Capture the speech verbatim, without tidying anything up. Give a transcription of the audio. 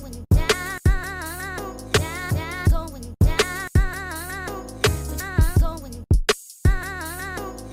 (no speech)